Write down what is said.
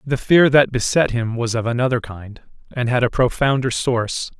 The fear that beset him was of another kind, and had a profounder source.